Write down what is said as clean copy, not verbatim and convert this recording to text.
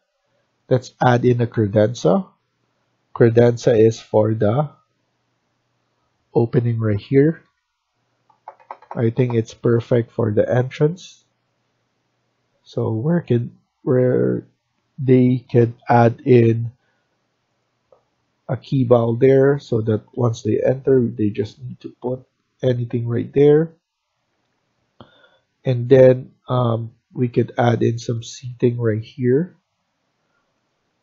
Let's add in a credenza. Credenza is for the opening right here. I think it's perfect for the entrance. So where they can add in a key valve there, so that once they enter, they just need to put anything right there. And then we could add in some seating right here.